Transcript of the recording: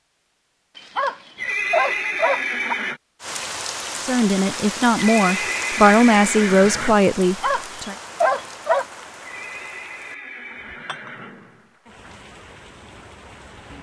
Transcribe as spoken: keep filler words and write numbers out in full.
Burned in it, if not more. Bartle Massey rose quietly.